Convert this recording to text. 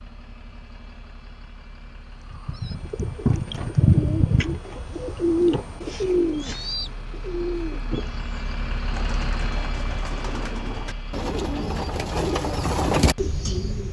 (no speech)